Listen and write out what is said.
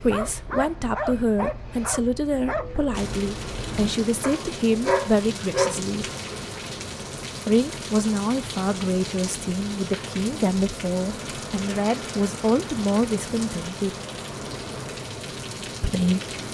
Prince went up to her and saluted her politely, and she received him very graciously. Ring was now in far greater esteem with the king than before, and Red was all the more discontented. "Plain